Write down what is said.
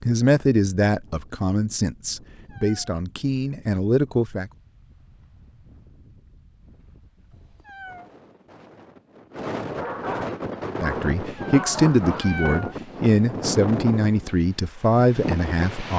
His method is that of common sense, based on keen analytical faculty. He extended the keyboard in 1793 to 5.5